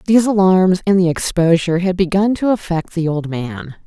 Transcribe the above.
These alarms and the exposure had begun to affect the old man.